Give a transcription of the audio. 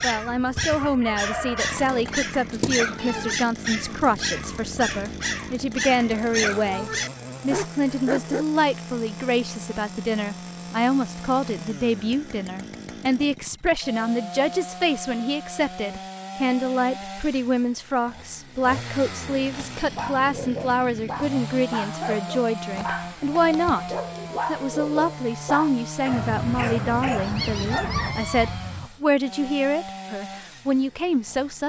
Well, I must go home now to see that Sally cooks up a few of Mr. Johnson's crotchets for supper." And she began to hurry away. Miss Clinton was delightfully gracious about the dinner. I almost called it the début dinner. And the expression on the judge's face when he accepted! Candlelight, pretty women's frocks, black coat sleeves, cut glass and flowers are good ingredients for a joy drink. And why not? "That was a lovely song you sang about Molly Darling, Billy," I said. "Where did you hear it?" "When you came so suddenly."